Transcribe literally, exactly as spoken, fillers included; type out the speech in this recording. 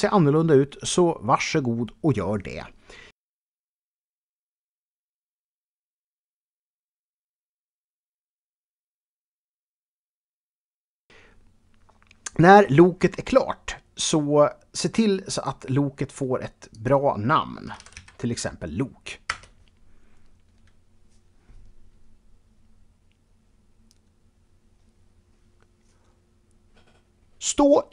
ser annorlunda ut, så varsågod och gör det. När loket är klart så se till så att loket får ett bra namn, till exempel lok. Stå